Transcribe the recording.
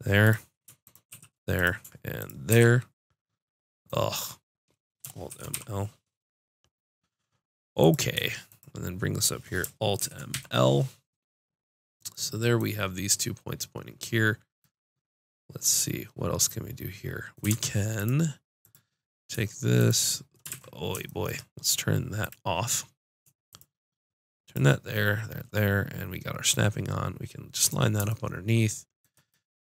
There, there, and there. Ugh. Alt ML. Okay. And then bring this up here. Alt ML. So there we have these 2 points pointing here. Let's see. What else can we do here? We can take this. Oh boy. Let's turn that off. Turn that there, there, there. And we got our snapping on. We can just line that up underneath.